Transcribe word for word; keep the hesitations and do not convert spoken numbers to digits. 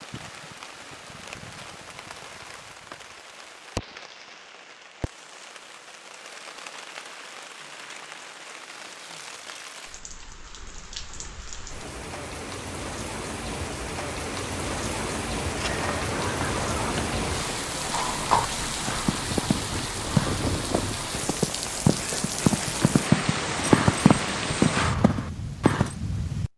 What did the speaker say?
(no speech)